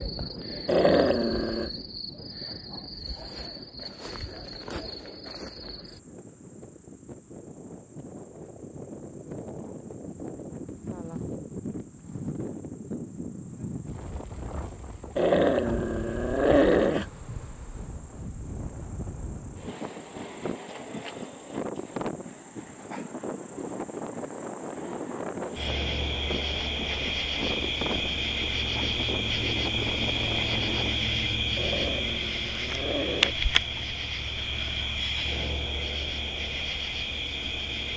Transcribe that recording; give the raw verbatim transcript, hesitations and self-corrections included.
(no speech)